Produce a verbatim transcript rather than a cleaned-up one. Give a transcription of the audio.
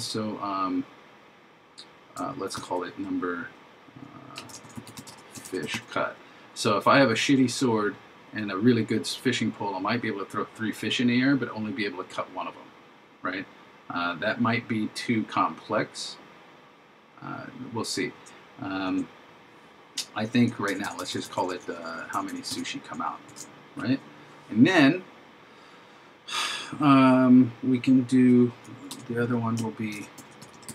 So um, uh, let's call it number uh, fish cut. So if I have a shitty sword and a really good fishing pole, I might be able to throw three fish in the air, but only be able to cut one of them, right? Uh, that might be too complex. Uh, we'll see. Um, I think right now, let's just call it uh, how many sushi come out, right? And then um, we can do, the other one will be